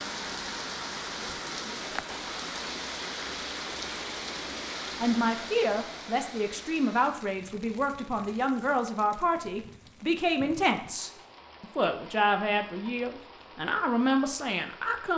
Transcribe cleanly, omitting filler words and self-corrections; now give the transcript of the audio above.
And my fear, lest the extreme of outrage would be worked upon the young girls of our party, became intense. "Fuck, which I've had for years, and I remember saying I couldn't